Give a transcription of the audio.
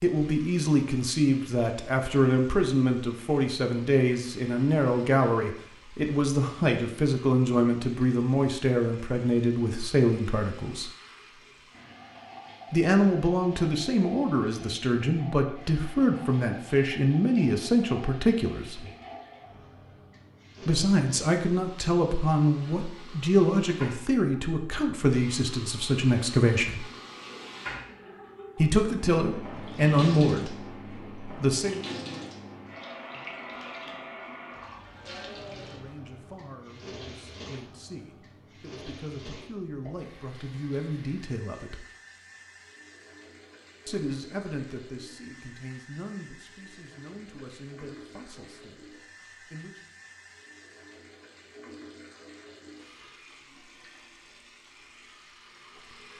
It will be easily conceived that, after an imprisonment of 47 days in a narrow gallery, it was the height of physical enjoyment to breathe a moist air impregnated with saline particles. The animal belonged to the same order as the sturgeon, but differed from that fish in many essential particulars. Besides, I could not tell upon what geological theory to account for the existence of such an excavation. He took the tiller and unmoored. The sailor range afar was great sea. It was because a peculiar light brought to view every detail of it. It is evident that this sea contains none but species known to us in their fossil state, in which